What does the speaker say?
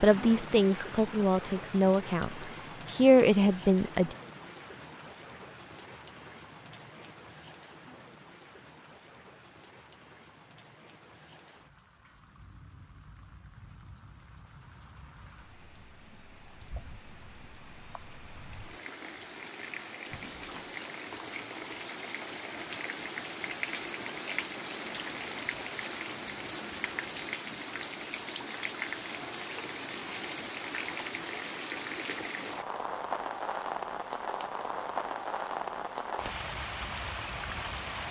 but of these things Clerkenwell takes no account. Here it had been a